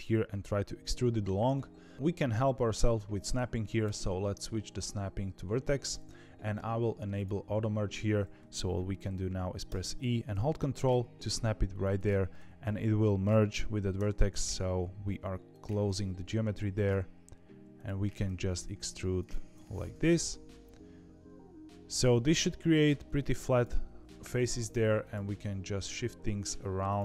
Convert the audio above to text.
here and try to extrude it along. We can help ourselves with snapping here, so let's switch the snapping to vertex, and I will enable auto merge here. So all we can do now is press E and hold Ctrl to snap it right there, and it will merge with that vertex. So we are closing the geometry there, and we can just extrude like this. So this should create pretty flat faces there, and we can just shift things around